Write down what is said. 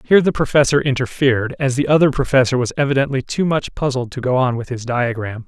Here the professor interfered, as the other professor was evidently too much puzzled to go on with his diagram.